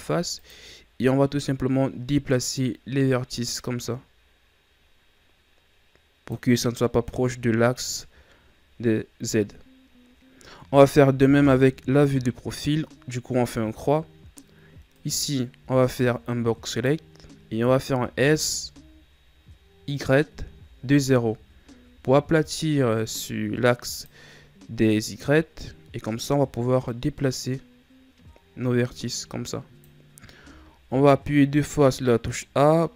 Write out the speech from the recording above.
face et on va tout simplement déplacer les vertices comme ça pour que ça ne soit pas proche de l'axe des Z. On va faire de même avec la vue de profil. Du coup, on fait un croix. Ici, on va faire un box select et on va faire un S, Y, 2, 0 pour aplatir sur l'axe des Y. Et comme ça, on va pouvoir déplacer nos vertices comme ça. On va appuyer 2 fois sur la touche A